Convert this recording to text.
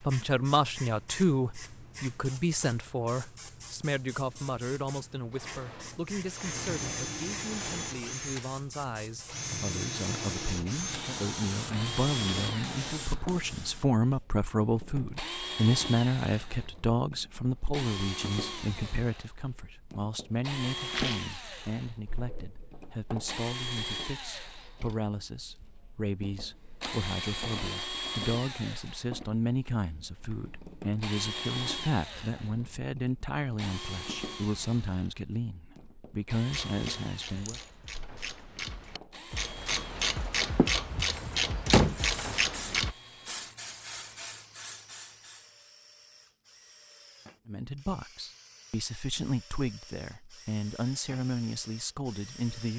Pamcharmashnya, too. You could be sent for," Smerdukov muttered, almost in a whisper, looking disconcerted but gazing intently into Ivan's eyes. "Others are of opinion that oatmeal and barley meal in equal proportions form a preferable food. In this manner I have kept dogs from the polar regions in comparative comfort, whilst many native born and neglected have been scalded into fits, paralysis, rabies, or hydrophobia. The dog can subsist on many kinds of food, and it is a curious fact that when fed entirely on flesh it will sometimes get lean, because, as has been well... ...box, be sufficiently twigged there, and unceremoniously scolded into the